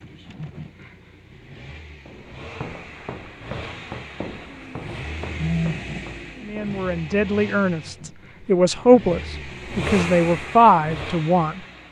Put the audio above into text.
Men were in deadly earnest. It was hopeless because they were 5-1.